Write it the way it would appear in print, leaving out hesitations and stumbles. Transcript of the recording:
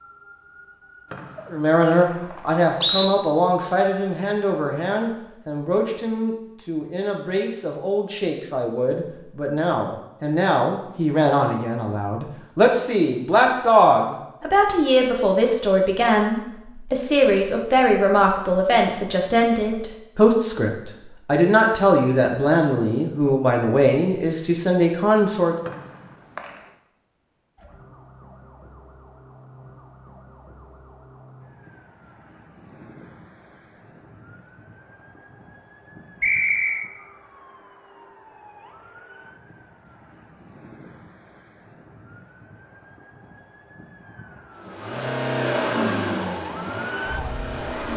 Mariner, I have come up alongside of him hand over hand, and broached him to in a brace of old shakes I would, but now, and now, he ran on again aloud, let's see, Black Dog. About a year before this story began, a series of very remarkable events had just ended. Postscript. I did not tell you that Blamley, who, by the way, is to send a consort...